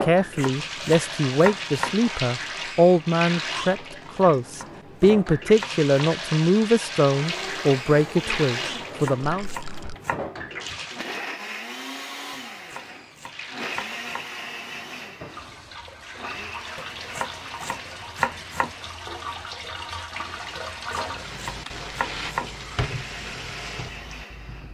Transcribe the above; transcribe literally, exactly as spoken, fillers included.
Carefully, lest he wake the sleeper, Old Man crept close, being particular not to move a stone or break a twig, for the mouse...